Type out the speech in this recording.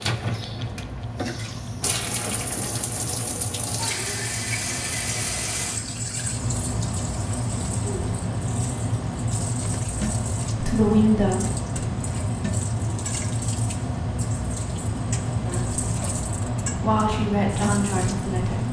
To the window. While she read Don Jordan's letter.